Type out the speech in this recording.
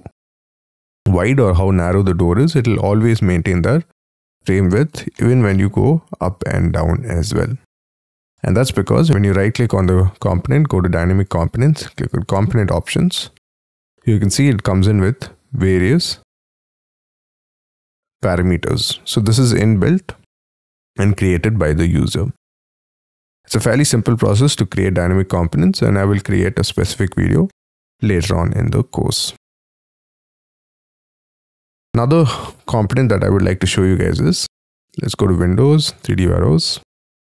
wide or how narrow the door is, it will always maintain the frame width even when you go up and down as well. And that's because when you right click on the component, go to dynamic components, click on component options, you can see it comes in with various parameters. So this is inbuilt and created by the user. It's a fairly simple process to create dynamic components, and I will create a specific video later on in the course. Another component that I would like to show you guys is, let's go to Windows, 3D arrows,